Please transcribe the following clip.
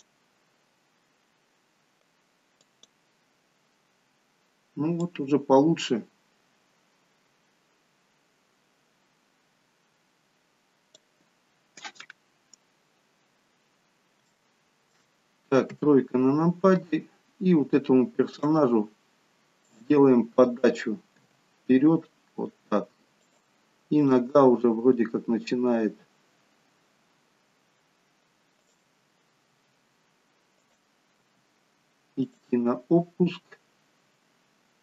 Ну вот уже получше. Так, тройка на нампаде. И вот этому персонажу делаем подачу вперед. Вот так. И нога уже вроде как начинает идти на опуск.